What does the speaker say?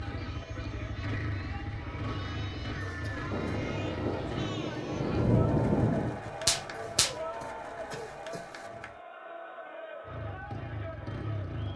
(no speech)